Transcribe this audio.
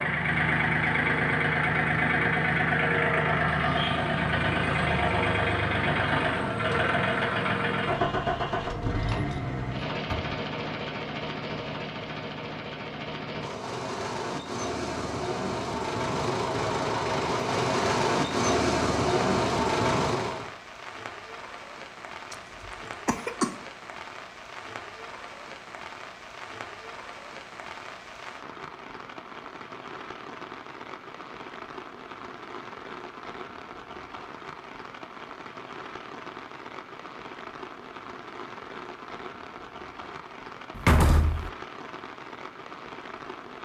(no speech)